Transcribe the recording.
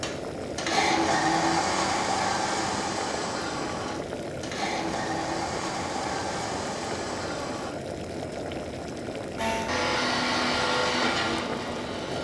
(no speech)